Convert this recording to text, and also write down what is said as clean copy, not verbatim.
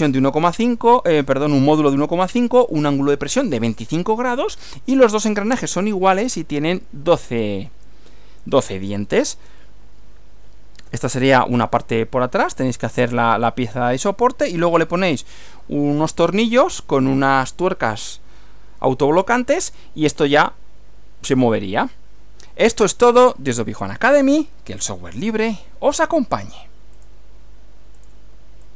de 1,5, perdón, un módulo de 1,5, un ángulo de presión de 25 grados y los dos engranajes son iguales y tienen 12 dientes. Esta sería una parte por atrás, tenéis que hacer la pieza de soporte y luego le ponéis unos tornillos con unas tuercas autoblocantes y esto ya se movería. Esto es todo desde Obi-Wan Academy, que el software libre os acompañe.